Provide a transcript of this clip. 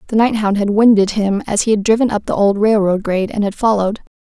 The Nighthound had winded him as he had driven up the old railroad grade and had followed.